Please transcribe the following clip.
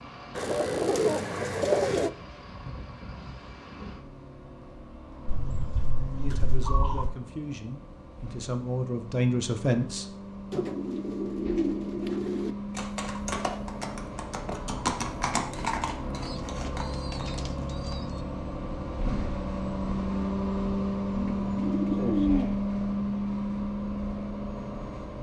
You have resolved your confusion into some order of dangerous offence.